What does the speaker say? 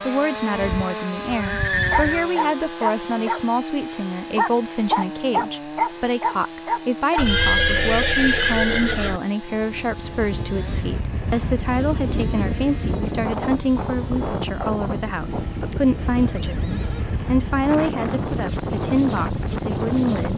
The words mattered more than the air, for here we had before us not a small sweet singer, a goldfinch in a cage, but a cock, a fighting cock with well-trained comb and tail and a pair of sharp spurs to its feet. As the title had taken our fancy, we started hunting for a blue pitcher all over the house, but couldn't find such a thing, and finally had to put up with a tin box with a wooden lid